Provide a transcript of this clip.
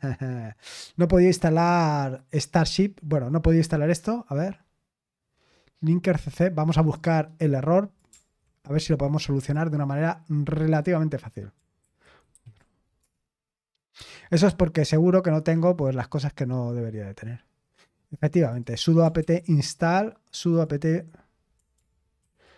No podía instalar Starship. Bueno, no podía instalar esto. A ver. Linker.cc. Vamos a buscar el error. A ver si lo podemos solucionar de una manera relativamente fácil. Eso es porque seguro que no tengo pues las cosas que no debería de tener. Efectivamente, sudo apt install, sudo apt